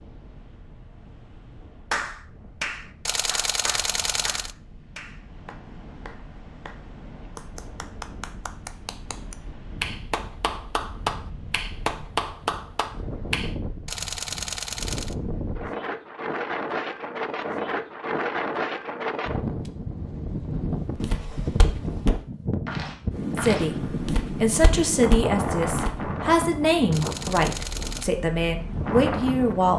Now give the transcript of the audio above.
City. In such a city as this, has a name, right, said the man. Wait here while